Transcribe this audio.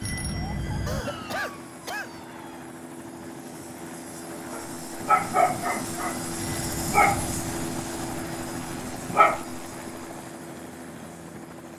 (no speech)